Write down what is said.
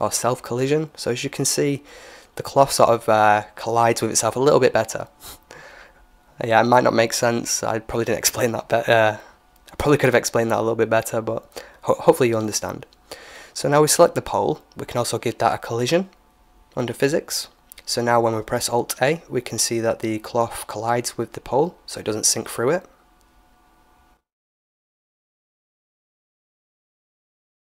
or self-collision. So as you can see, the cloth sort of collides with itself a little bit better. Yeah, it might not make sense. I probably didn't explain that better. I probably could have explained that a little bit better, but hopefully you understand. So now we select the pole. We can also give that a collision under physics. So now when we press Alt-A, we can see that the cloth collides with the pole, so it doesn't sink through it.